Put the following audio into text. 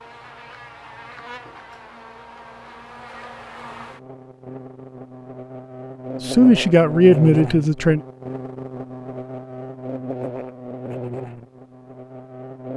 As soon as she got readmitted to the train...